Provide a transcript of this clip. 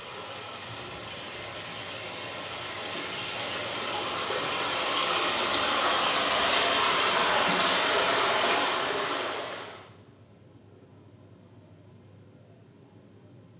(no speech)